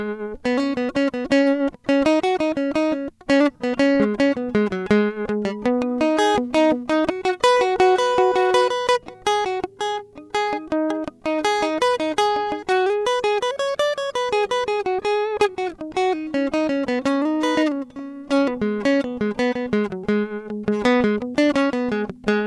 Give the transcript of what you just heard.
(no speech)